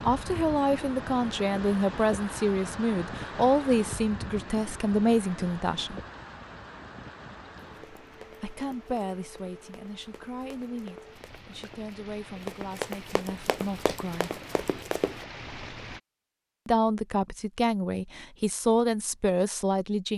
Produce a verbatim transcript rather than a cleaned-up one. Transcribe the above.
After her life in the country and in her present serious mood, all this seemed grotesque and amazing to Natasha. "I can't bear this waiting, and I shall cry in a minute," and she turned away from the glass, making an effort not to cry. Down the carpeted gangway, his sword and spurs slightly jingled.